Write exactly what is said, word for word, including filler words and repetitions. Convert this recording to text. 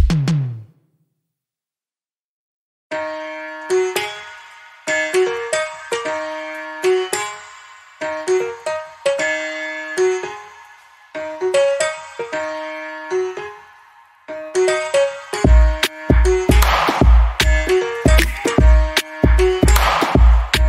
(no speech)